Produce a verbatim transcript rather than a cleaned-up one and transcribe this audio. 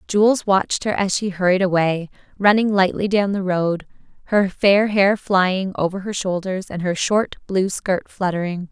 Jules watched her as she hurried away, running lightly down the road, her fair hair flying over her shoulders and her short blue skirt fluttering.